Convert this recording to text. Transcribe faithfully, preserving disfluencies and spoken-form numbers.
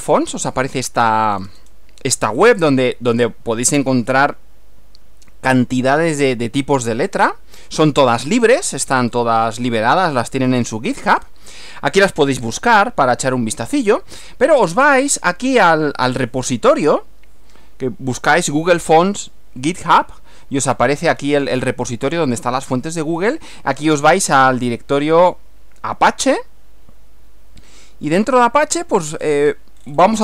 Fonts os aparece esta, esta web donde, donde podéis encontrar cantidades de, de tipos de letra. Son todas libres, están todas liberadas, las tienen en su GitHub. Aquí las podéis buscar para echar un vistacillo, pero os vais aquí al, al repositorio, que buscáis Google Fonts GitHub, y os aparece aquí el, el repositorio donde están las fuentes de Google. Aquí os vais al directorio Apache, y dentro de Apache, pues eh, vamos a